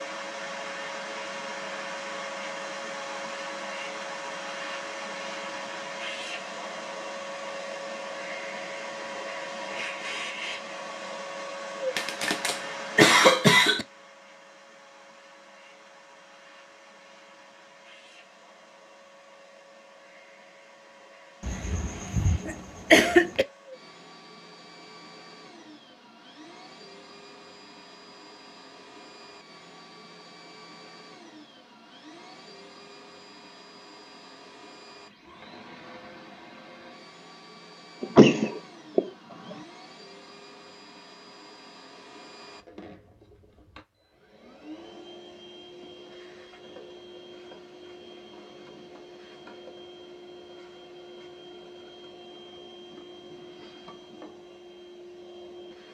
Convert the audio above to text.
(no speech)